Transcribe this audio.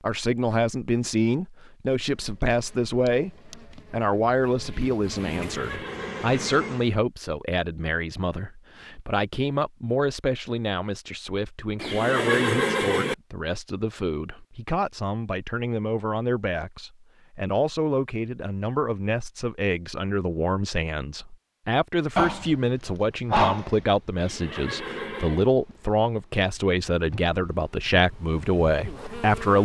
Our signal hasn't been seen, no ships have passed this way, and our wireless appeal isn't answered. I certainly hope so, added Mary's mother. But I came up more especially now, Mr. Swift, to inquire where you had stored the rest of the food. He caught some by turning them over on their backs, and also located a number of nests of eggs under the warm sands. After the first few minutes of watching Tom click out the messages, the little throng of castaways that had gathered about the shack moved away. After a